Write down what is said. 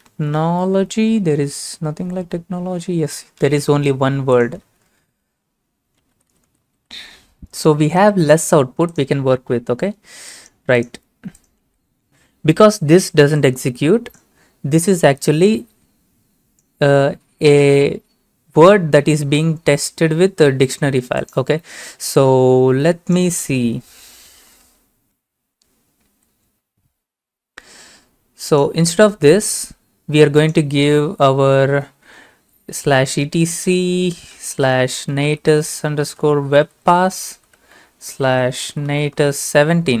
Technology, there is nothing like technology. Yes, there is only one word. So we have less output we can work with. Okay, right, because this doesn't execute. This is actually a word that is being tested with a dictionary file. Okay, so let me see. So instead of this, we are going to give our /etc/natus_webpass/natus17